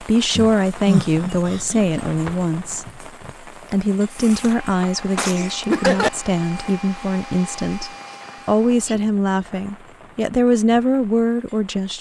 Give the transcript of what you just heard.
Be sure I thank you, though I say it only once." And he looked into her eyes with a gaze she could not stand even for an instant. Always set him laughing, yet there was never a word or gesture